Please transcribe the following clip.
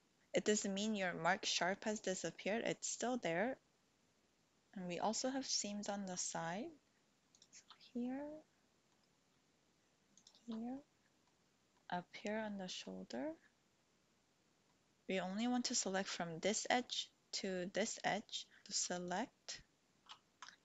It doesn't mean your mark sharp has disappeared. It's still there. And we also have seams on the side. So here, up here on the shoulder. We only want to select from this edge to this edge. Select